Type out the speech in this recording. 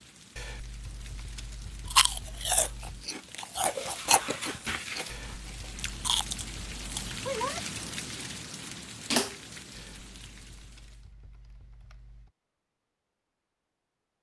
(no speech)